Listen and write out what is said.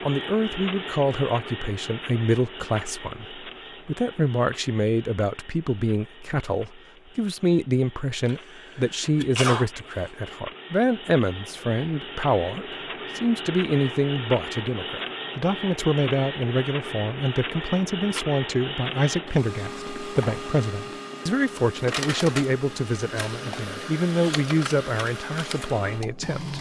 On the Earth, we would call her occupation a middle-class one. But that remark she made about people being cattle gives me the impression that she is an aristocrat at heart. Van Emmon's friend, Powell, seems to be anything but a Democrat. The documents were laid out in regular form, and the complaints had been sworn to by Isaac Pendergast, the bank president. It's very fortunate that we shall be able to visit Alma again, even though we use up our entire supply in the attempt.